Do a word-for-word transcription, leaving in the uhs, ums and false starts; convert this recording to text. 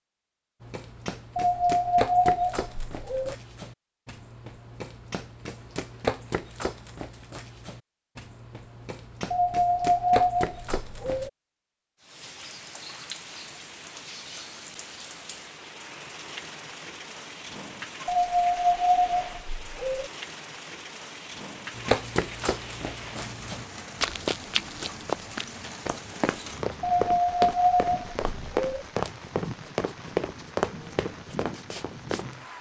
(no speech)